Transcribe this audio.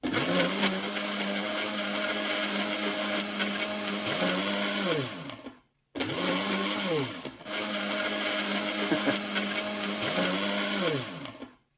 (no speech)